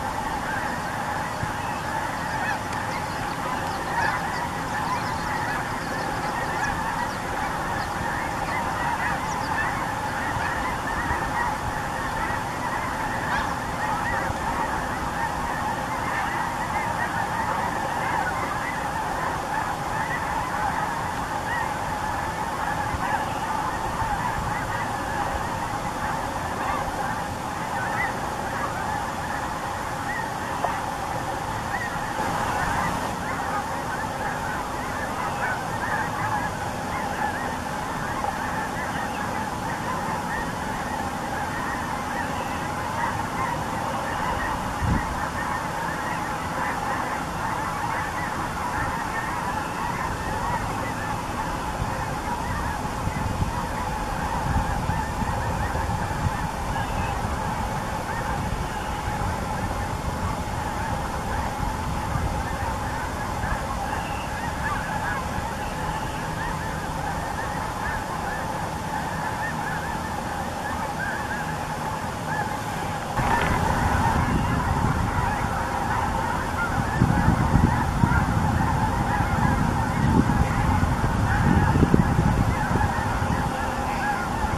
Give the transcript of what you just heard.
(no speech)